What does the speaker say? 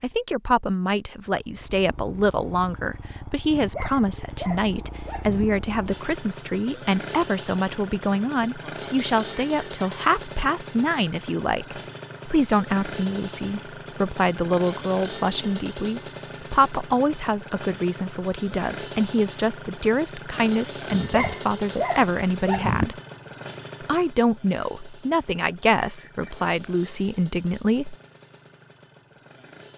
I think your papa might have let you stay up a little longer, but he has promised that tonight, as we are to have the Christmas tree and ever so much will be going on, you shall stay up till 9:30 if you like." "Please don't ask me, Lucy," replied the little girl, blushing deeply. "Papa always has a good reason for what he does, and he is just the dearest, kindest, and best father that ever anybody had." "I don't know. Nothing, I guess," replied Lucy indignantly.